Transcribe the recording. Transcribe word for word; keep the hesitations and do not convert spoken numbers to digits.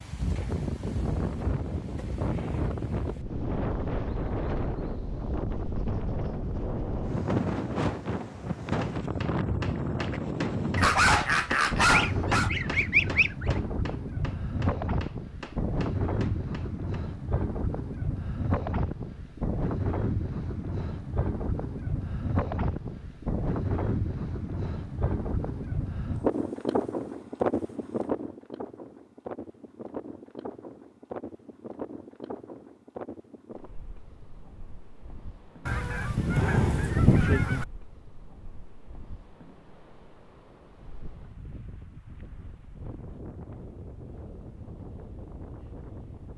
(no speech)